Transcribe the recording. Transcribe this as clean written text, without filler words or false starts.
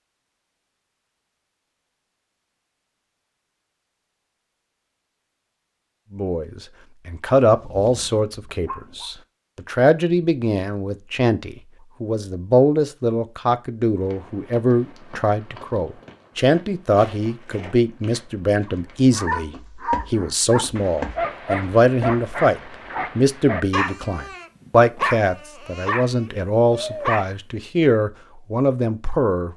boys, and cut up all sorts of capers. The tragedy began with Chanty, who was the boldest little cockadoodle who ever tried to crow. Chanty thought he could beat Mr. Bantam easily. He was so small, and invited him to fight. Mr. B declined. Like cats, that I wasn't at all surprised to hear one of them purr